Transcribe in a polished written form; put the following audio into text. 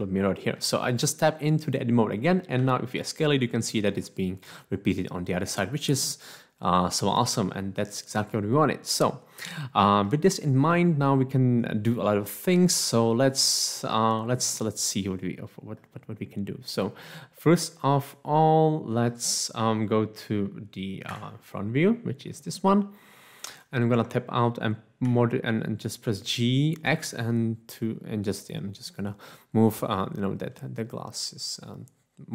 mirrored here. So I just tap into the edit mode again, and now if you scale it, you can see that it's being repeated on the other side, which is so awesome, and that's exactly what we wanted. So with this in mind, now we can do a lot of things. So let's see what we can do. So first of all, let's go to the front view, which is this one, and I'm gonna tap out and just press GX and I'm just gonna move that the glass is